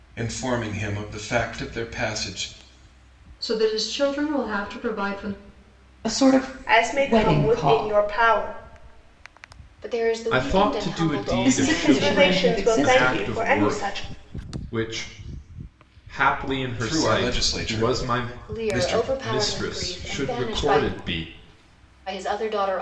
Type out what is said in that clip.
informing him of the fact of their passage. So that his children will have to provide for a sort of as may come within your power. But there is the I thought to do a deed of chivalry, an act of worth, which, haply in her sight, was my mistress should recorded be. By his other daughter